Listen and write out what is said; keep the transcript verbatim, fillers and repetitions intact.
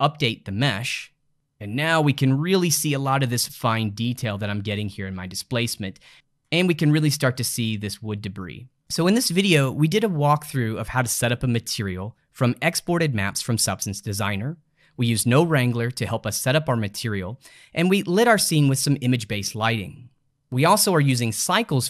update the mesh. And now we can really see a lot of this fine detail that I'm getting here in my displacement. And we can really start to see this wood debris. So in this video, we did a walkthrough of how to set up a material from exported maps from Substance Designer. We used No Wrangler to help us set up our material, and we lit our scene with some image-based lighting. We also are using cycles